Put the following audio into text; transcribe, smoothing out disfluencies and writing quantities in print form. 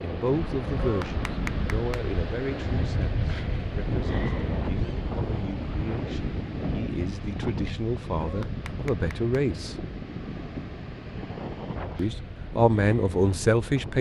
In both of the versions, Noah, in a very true sense, represents the beginning of a new creation. He is the traditional father of a better race. Are men of unselfish